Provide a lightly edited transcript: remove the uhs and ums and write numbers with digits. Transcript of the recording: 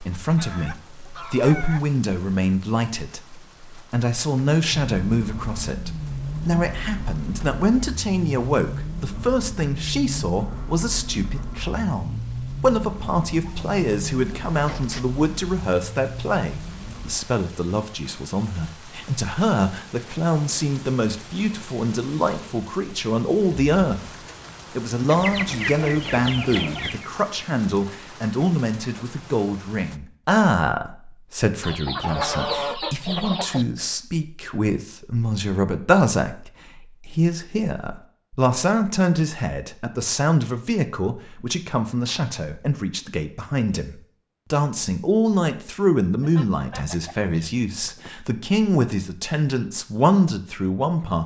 In front of me, the open window remained lighted, and I saw no shadow move across it. Now it happened that when Titania woke, the first thing she saw was a stupid clown, one of a party of players who had come out into the wood to rehearse their play. The spell of the love juice was on her, and to her the clown seemed the most beautiful and delightful creature on all the earth. It was a large yellow bamboo with a crutch handle and ornamented with a gold ring. "Ah," said Frederic Larsan, "if you want to speak with Monsieur Robert Darzac, he is here." Larsan turned his head at the sound of a vehicle which had come from the chateau and reached the gate behind him. Dancing all night through in the moonlight, as is Fairy's use, the king with his attendants wandered through one part